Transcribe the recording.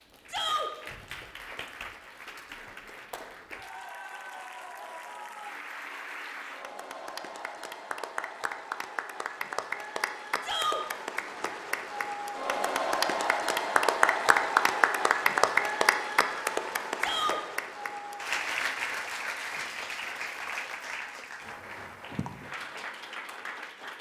(no speech)